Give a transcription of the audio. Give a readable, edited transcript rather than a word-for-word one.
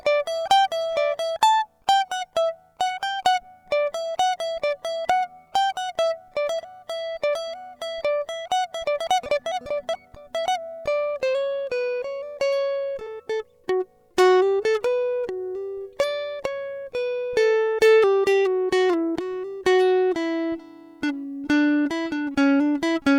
(no speech)